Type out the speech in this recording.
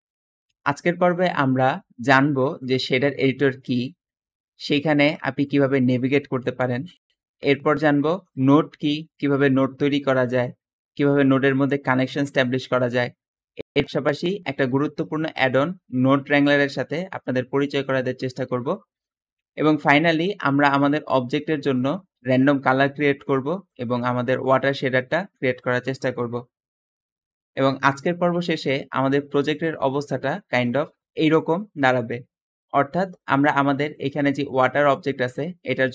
আজকের পর্বে আমরা জানব যে শেডার এডিটর কি, সেখানে আপনি কিভাবে নেভিগেট করতে পারেন। এরপর জানব নোড কি, কিভাবে নোড তৈরি করা যায়, কিভাবে নোডের মধ্যে কানেকশন এস্টাবলিশ করা যায়। এর পাশাপাশি একটা গুরুত্বপূর্ণ অ্যাড-অন নোড র্যাঙ্গলারের সাথে আপনাদের পরিচয় করাতে চেষ্টা করব এবং ফাইনালি আমরা আমাদের অবজেক্টের জন্য র্যান্ডম কালার ক্রিয়েট করব এবং আমাদের ওয়াটার শেডারটা ক্রিয়েট করার চেষ্টা করব। এবং আজকের পর্ব শেষে আমাদের প্রজেক্টের অবস্থাটা কাইন্ড অফ এইরকম দাঁড়াবে, অর্থাৎ আমরা আমাদের এখানে যে ওয়াটার অবজেক্ট আছে এটার